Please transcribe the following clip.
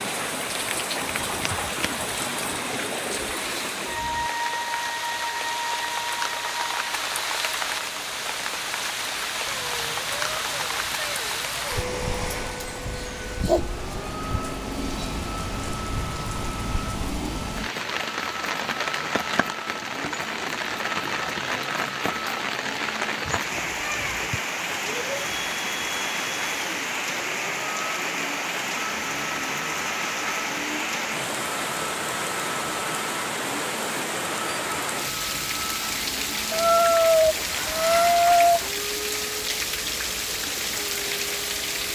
(no speech)